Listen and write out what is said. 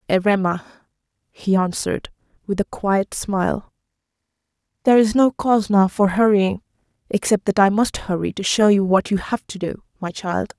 "Erema," he answered, with a quiet smile. "There is no cause now for hurrying, except that I must hurry to show you what you have to do, my child.